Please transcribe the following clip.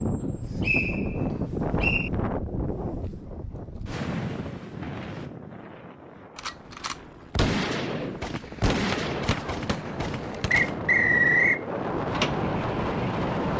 (no speech)